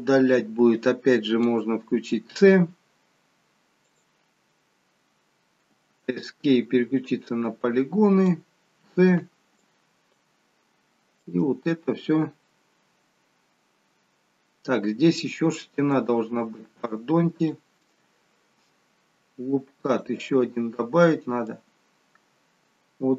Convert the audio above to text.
удалять будет. Опять же можно включить C. Escape переключиться на полигоны. C. И вот это все. Так, здесь еще стена должна быть. Пардоньте. Лупкат еще один добавить надо. Вот